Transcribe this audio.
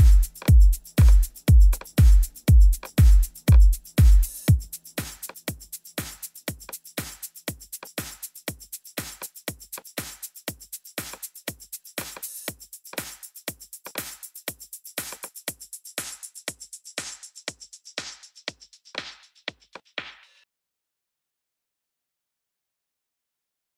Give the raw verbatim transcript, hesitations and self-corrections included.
(no speech)